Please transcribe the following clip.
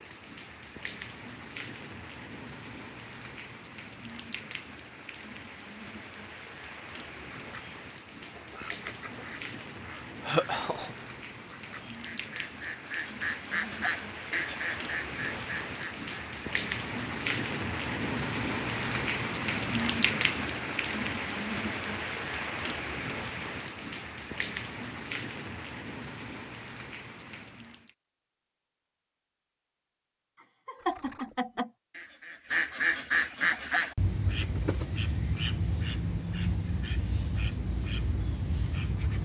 (no speech)